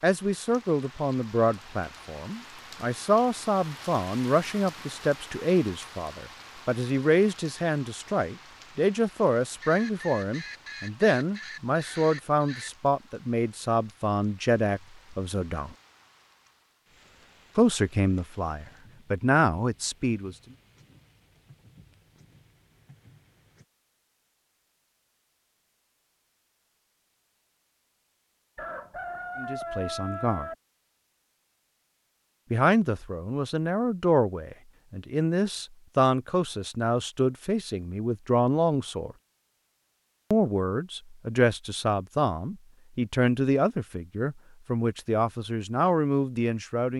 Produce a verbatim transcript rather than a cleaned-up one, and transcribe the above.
As we circled upon the broad platform, I saw Sab Than rushing up the steps to aid his father, but as he raised his hand to strike, Dejah Thoris sprang before him, and then my sword found the spot that made Sab Than Jeddak of Zodang. Closer came the flyer, but now its speed was diminished. His place on guard. Behind the throne was a narrow doorway, and in this Than Kosis now stood facing me with drawn longsword. More words, addressed to Sab Than, he turned to the other figure, from which the officers now removed the enshrouding